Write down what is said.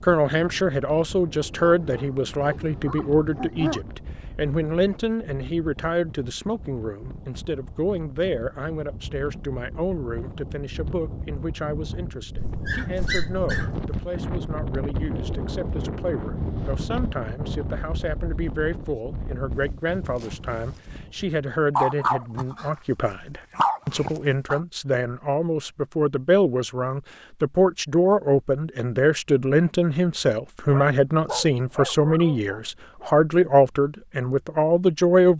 Colonel Hampshire had also just heard that he was likely to be ordered to Egypt, and when Linton and he retired to the smoking room, instead of going there I went upstairs to my own room to finish a book in which I was interested. He answered no. The place was not really used except as a playroom, though sometimes, if the house happened to be very full, in her great-grandfather's time, she had heard that it had been occupied. Principal entrance, then, almost before the bell was rung, the porch door opened, and there stood Linton himself, whom I had not seen for so many years, hardly altered, and with all the joy of